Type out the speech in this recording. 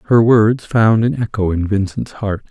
Her words found an echo in Vincent's heart.